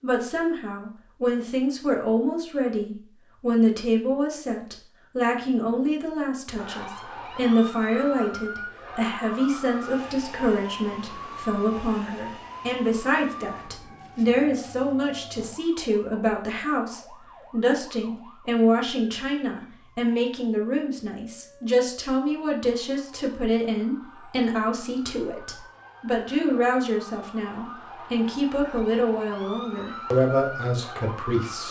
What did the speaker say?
But somehow when things were almost ready, when the table was set, lacking only the last touches, and the fire lighted, a heavy sense of discouragement fell upon her. And besides that, there is so much to see to about the house, dusting and washing china and making the rooms nice. Just tell me what dishes to put it in and I'll see to it. But do rouse yourself now and keep up a little while longer. However, as caprice